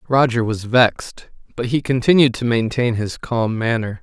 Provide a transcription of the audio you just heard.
Roger was vexed, but he continued to maintain his calm manner.